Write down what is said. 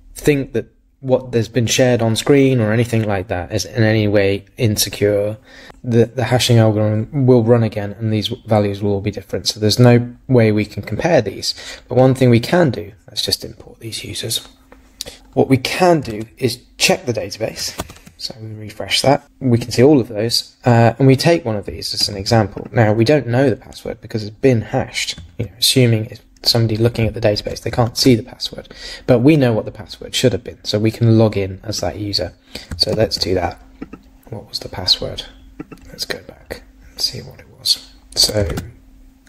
think that what has been shared on screen or anything like that is in any way insecure, the hashing algorithm will run again and these values will all be different. So there's no way we can compare these. But one thing we can do, let's just import these users. What we can do is check the database. So we refresh that. We can see all of those, and we take one of these as an example. Now, we don't know the password because it's been hashed. Assuming it's somebody looking at the database, they can't see the password. But we know what the password should have been, so we can log in as that user. So let's do that. What was the password? Let's go back and see what it was. So